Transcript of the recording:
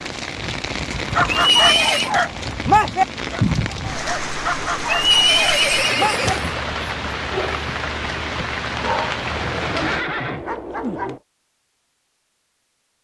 (no speech)